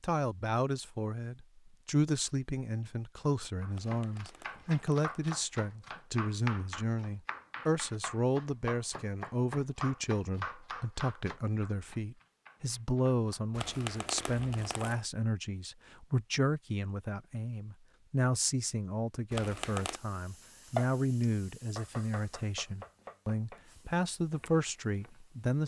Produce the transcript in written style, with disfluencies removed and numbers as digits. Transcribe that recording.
Tile bowed his forehead, drew the sleeping infant closer in his arms, and collected his strength to resume his journey. Ursus rolled the bearskin over the two children and tucked it under their feet. His blows, on which he was expending his last energies, were jerky and without aim, now ceasing altogether for a time, now renewed as if in irritation. Passed through the first street, then the